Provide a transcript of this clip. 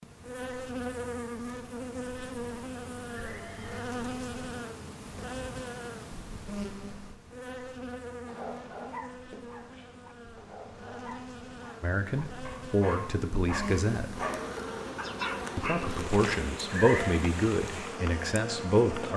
American, or to the Police Gazette. The proper proportions, both may be good. In excess, both